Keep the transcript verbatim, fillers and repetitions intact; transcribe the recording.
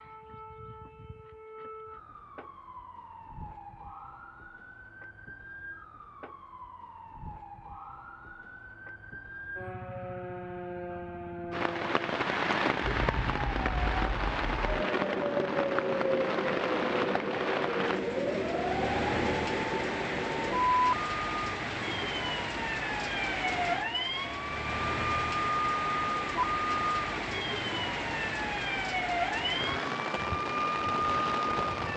(no speech)